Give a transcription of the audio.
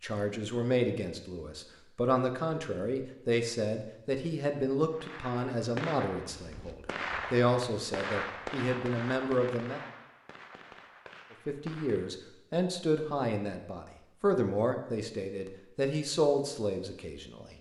charges were made against Lewis, but on the contrary, they said that he had been looked upon as a moderate slaveholder. They also said that he had been a member of the Met for 50 years and stood high in that body. Furthermore, they stated that he sold slaves occasionally.